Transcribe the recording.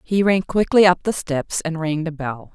He ran quickly up the steps and rang the bell.